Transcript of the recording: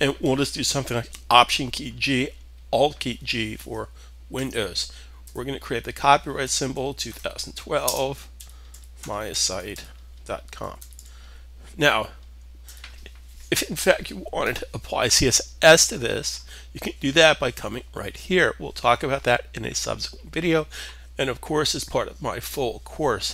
and we'll just do something like Option key G, Alt key G for Windows. We're going to create the copyright symbol 2012 mysite.com. Now, if in fact you wanted to apply CSS to this, you can do that by coming right here. We'll talk about that in a subsequent video, and of course as part of my full course